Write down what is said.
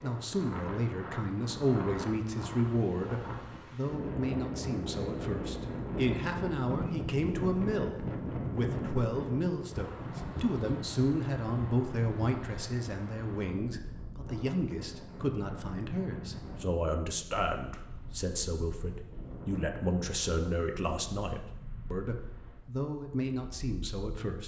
Now, sooner or later, kindness always meets its reward, though it may not seem so at first. In half an hour he came to a mill with 12 millstones. 2 of them soon had on both their white dresses and their wings, but the youngest could not find hers. "So I understand," said Sir Wilfrid. "You let Montresor know it last night." Though it may not seem so at first.